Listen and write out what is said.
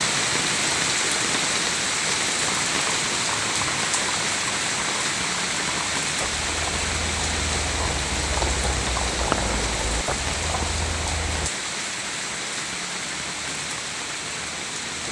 (no speech)